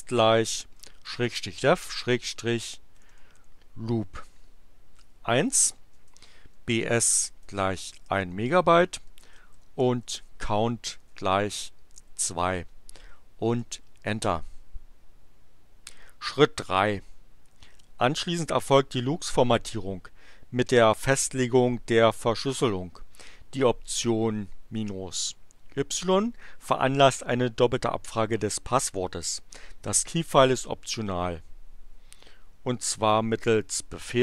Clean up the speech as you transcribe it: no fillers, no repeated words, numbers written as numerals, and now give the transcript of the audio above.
gleich /def Loop 1, BS gleich 1 Megabyte und Count gleich 2 und Enter. Schritt 3. Anschließend erfolgt die LUKS-Formatierung mit der Festlegung der Verschlüsselung. Die Option -y veranlasst eine doppelte Abfrage des Passwortes. Das Keyfile ist optional, und zwar mittels Befehl